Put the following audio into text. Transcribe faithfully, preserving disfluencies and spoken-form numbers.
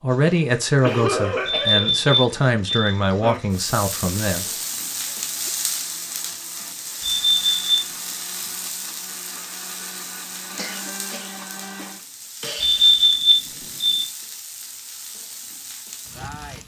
Already at Saragossa, and several times during my walking south from there, right.